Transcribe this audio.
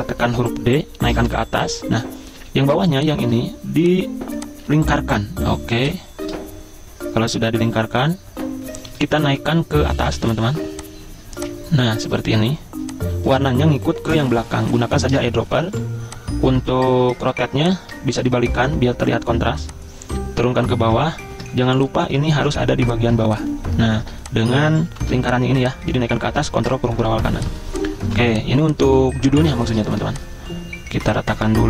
tekan huruf D, naikkan ke atas. Nah, yang bawahnya yang ini dilingkarkan. Oke. Kalau sudah dilingkarkan, kita naikkan ke atas, teman-teman. Nah, seperti ini. Warnanya ngikut ke yang belakang. Gunakan saja eyedropper. Untuk rotate-nya bisa dibalikkan biar terlihat kontras. Turunkan ke bawah. Jangan lupa ini harus ada di bagian bawah. Nah, dengan lingkarannya ini ya. Jadi naikkan ke atas, kontrol kurung awal kanan. Oke, ini untuk judulnya maksudnya, teman-teman. Kita ratakan dulu.